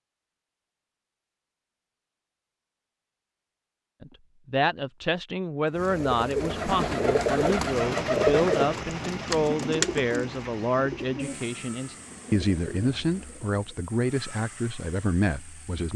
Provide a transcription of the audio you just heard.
That of testing whether or not it was possible for Negroes to build up and control the affairs of a large education institution. He is either innocent or else the greatest actress I've ever met was his